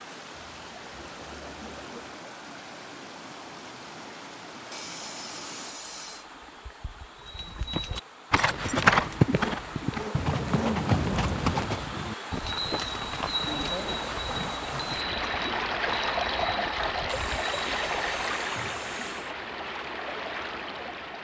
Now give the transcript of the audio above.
(no speech)